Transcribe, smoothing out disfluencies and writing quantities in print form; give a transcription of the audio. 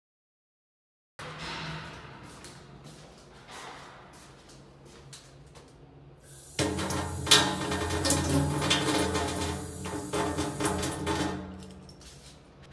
(no speech)